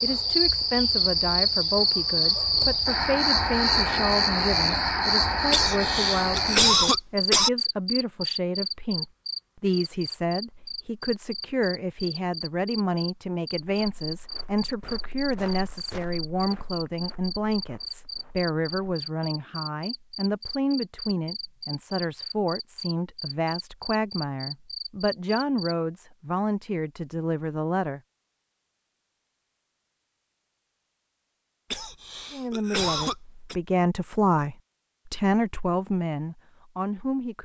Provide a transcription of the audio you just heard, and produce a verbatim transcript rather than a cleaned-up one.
It is too expensive a dye for bulky goods, but for faded fancy shawls and ribbons it is quite worth the while to use it, as it gives a beautiful shade of pink. These, he said, he could secure if he had the ready money to make advances and to procure the necessary warm clothing and blankets. Bear River was running high, and the plain between it and Sutter's Fort seemed a vast quagmire. But John Rhodes volunteered to deliver the letter. In the middle of it began to fly. Ten or twelve men, on whom he could